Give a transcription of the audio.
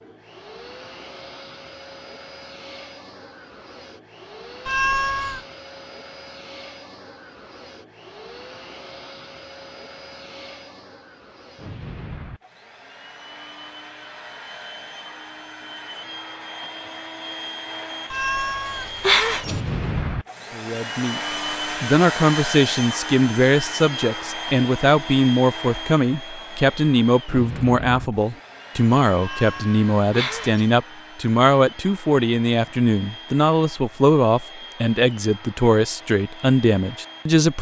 Red meat. Then our conversation skimmed various subjects, and without being more forthcoming, Captain Nemo proved more affable. "Tomorrow," Captain Nemo added, standing up, "tomorrow at 2:40 in the afternoon, the Nautilus will float off and exit the Torres Strait undamaged.